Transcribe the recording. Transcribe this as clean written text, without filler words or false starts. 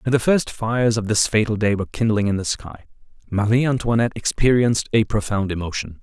and the first fires of this fatal day were kindling in the sky, Marie Antoinette experienced a profound emotion.